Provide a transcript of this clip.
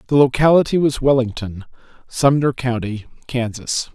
The locality was Wellington, Sumner County, Kansas.